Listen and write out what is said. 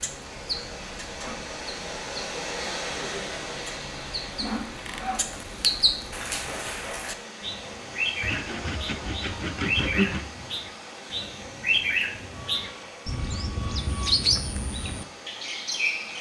(no speech)